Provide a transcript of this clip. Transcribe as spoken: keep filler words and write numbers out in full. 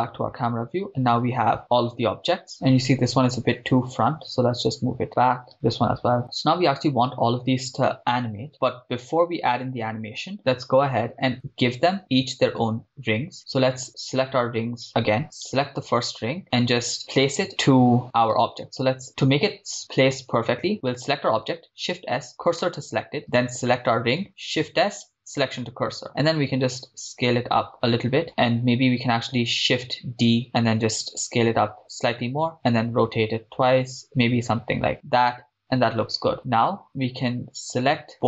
back to our camera view, and now we have all of the objects. And you see this one is a bit too front, so let's just move it back, this one as well. So now we actually want all of these to animate, but before we add in the animation, let's go ahead and give them each their own rings. So let's select our rings again, select the first ring and just place it to our object. So let's, to make it place perfectly, we'll select our object, Shift S, cursor to select it, then select our ring, Shift S, selection to cursor, and then we can just scale it up a little bit, and maybe we can actually Shift D and then just scale it up slightly more and then rotate it twice, maybe something like that, and that looks good. Now we can select